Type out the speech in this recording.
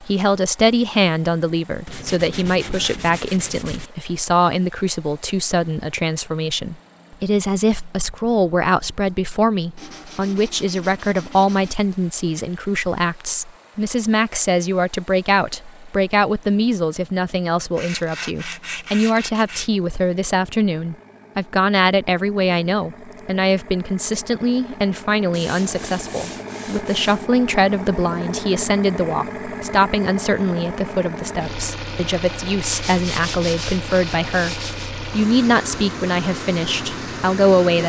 He held a steady hand on the lever, so that he might push it back instantly if he saw in the crucible too sudden a transformation. It is as if a scroll were outspread before me, on which is a record of all my tendencies and crucial acts. Mrs. Max says you are to break out with the measles if nothing else will interrupt you, and you are to have tea with her this afternoon. I've gone at it every way I know, and I have been consistently and finally unsuccessful. With the shuffling tread of the blind, he ascended the walk, stopping uncertainly at the foot of the steps, of its use as an accolade conferred by her. You need not speak when I have finished. I'll go away then.